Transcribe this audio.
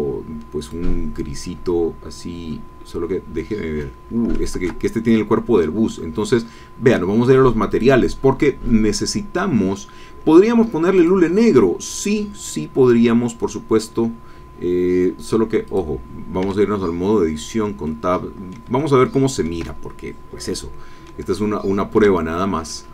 pues un grisito así, solo que déjeme ver, este tiene el cuerpo del bus. Entonces, vean, vamos a ir a los materiales, porque necesitamos, ¿podríamos ponerle el hule negro? Sí podríamos, por supuesto, solo que, ojo, vamos a irnos al modo de edición con tab, vamos a ver cómo se mira, porque, pues eso, esta es una prueba nada más.